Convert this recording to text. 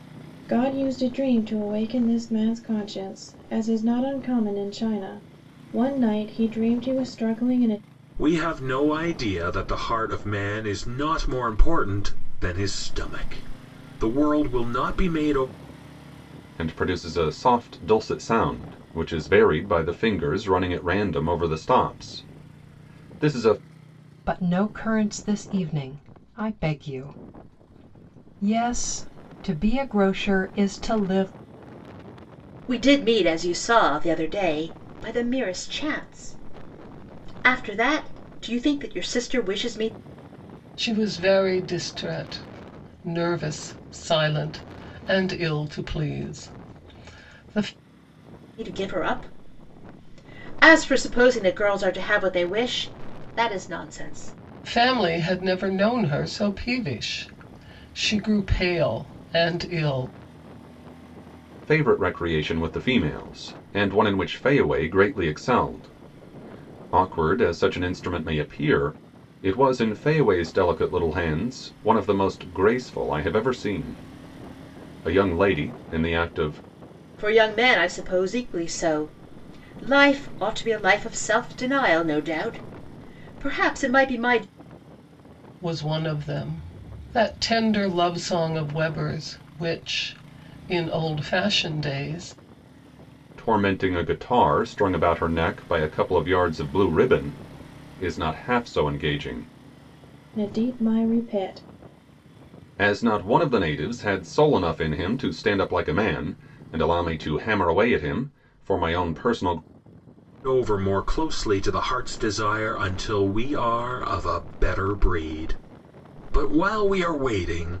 God used a dream to awaken this man's conscience, as is not uncommon in China. One night he dreamed he was struggling in a... We have no idea that the heart of man is not more important than his stomach. The world will not be made of... And produces a soft, dulcet sound, which is varied by the fingers running at random over the stops. This is a... But no currants this evening, I beg you. Yes, to be a grocer is to live... We did meet, as you saw the other day, by the merest chance. After that, do you think that your sister wishes me... She was very distraught, nervous, silent, and ill to please. To give her up? As for supposing that girls are to have what they wish, that is nonsense. Family had never known her so peevish. She grew pale and ill. Favorite recreation with the females, and one in which Fayaway greatly excelled. Awkward as such an instrument may appear, it was in Fayaway's delicate little hands one of the most graceful I have ever seen. A young lady in the act of... For young men, I suppose, equally so. Life ought to be a life of self-denial, no doubt. Perhaps it might be my... Was one of them. That tender love song of Weber's, which, in old-fashioned days... Tormenting a guitar strung about her neck by a couple of yards of blue ribbon is not half so engaging. A deep miry pit. As not one of the natives had soul enough in him to stand up like a man and allow me to hammer away at him for my own personal... Over more closely to the heart's desire until we are of a better breed. But while we are waiting,